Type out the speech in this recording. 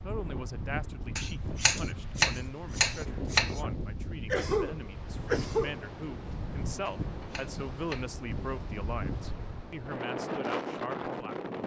Not only was a dastardly chief to be punished for an enormous treasure to be won by treating as an enemy his French commander who, himself, had so villainously broke the alliance. Her masts stood out sharp and black